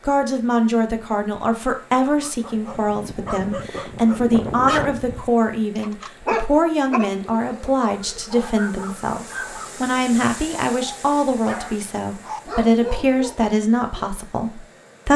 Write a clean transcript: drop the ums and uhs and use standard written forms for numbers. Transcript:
Guards of Monjour the Cardinal are forever seeking quarrels with them, and for the honor of the corps even, the poor young men are obliged to defend themselves. When I am happy, I wish all the world to be so, but it appears that is not possible.